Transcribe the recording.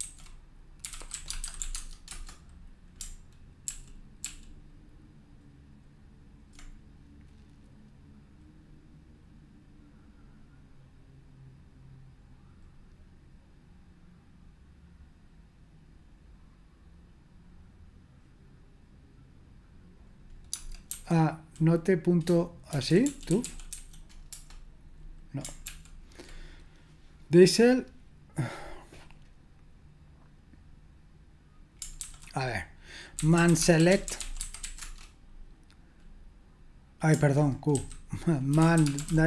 Ah, no te punto así, tú. No. Diesel. A ver. Man select. Ay, perdón, Q. Man